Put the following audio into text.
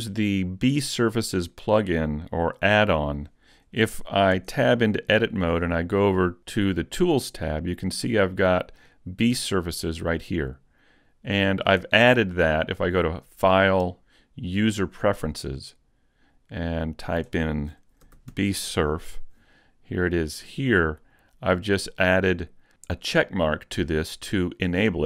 the B-Surfaces plugin or add-on. If I tab into edit mode and I go over to the Tools tab, you can see I've got B-Surfaces right here. And I've added that if I go to File, User Preferences, and type in B-Surf. Here it is here. I've just added a check mark to this to enable it.